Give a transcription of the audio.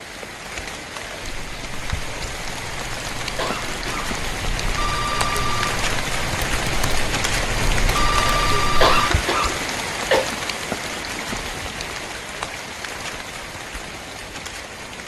(no speech)